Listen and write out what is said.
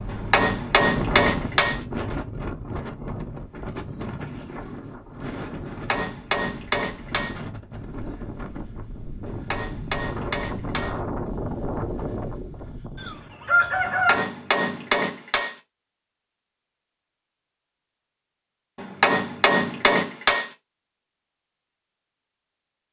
(no speech)